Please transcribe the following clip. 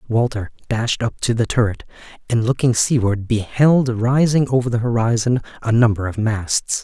Walter dashed up to the turret, and looking seaward beheld rising over the horizon a number of masts.